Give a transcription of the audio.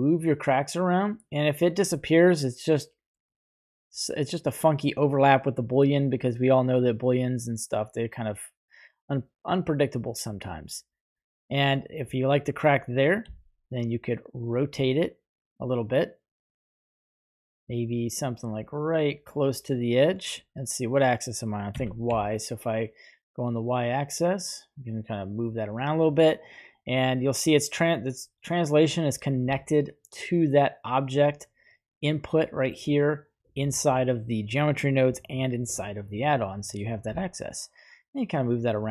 move your cracks around, and if it disappears, it's just a funky overlap with the boolean, because we all know that booleans and stuff, they're kind of unpredictable sometimes. And if you like the crack there, then you could rotate it a little bit, maybe something like right close to the edge. Let's see, what axis am I on? I think Y. So if I go on the Y axis, you can kind of move that around a little bit, and you'll see its translation is connected to that object input right here inside of the geometry nodes and inside of the add-on. So you have that access. And you kind of move that around.